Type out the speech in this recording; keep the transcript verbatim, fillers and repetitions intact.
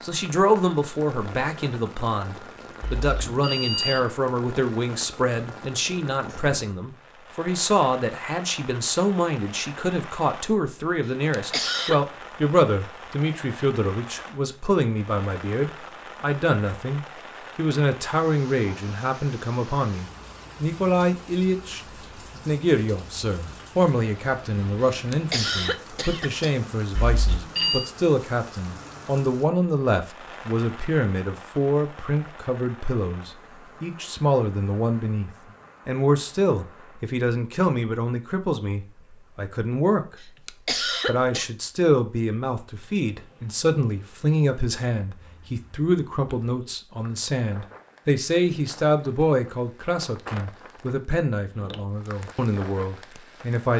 So she drove them before her back into the pond, the ducks running in terror from her with their wings spread, and she not pressing them, for he saw that had she been so minded she could have caught two or three of the nearest. "Well, your brother, Dmitri Fyodorovitch, was pulling me by my beard. I'd done nothing. He was in a towering rage and happened to come upon me. Nikolai Ilyich Snegiryov, sir, formerly a captain in the Russian infantry, put to shame for his vices, but still a captain. On the one on the left was a pyramid of four print-covered pillows, each smaller than the one beneath. And worse still, if he doesn't kill me but only cripples me, I couldn't work, but I should still be a mouth to feed." And suddenly, flinging up his hand, he threw the crumpled notes on the sand. "They say he stabbed a boy called Krasotkin with a penknife not long ago, in the world, and if I